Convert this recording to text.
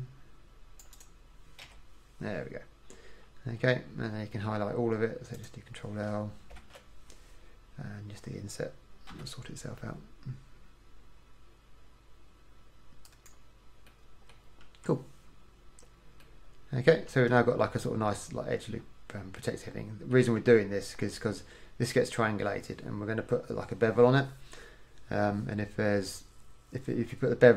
There we go. Okay, and then you can highlight all of it, so just do Control L and just the inset will sort itself out. Cool. Okay, so we've now got like a sort of nice like edge loop protecting thing. The reason we're doing this is because this gets triangulated, and we're going to put like a bevel on it. And if you put the bevel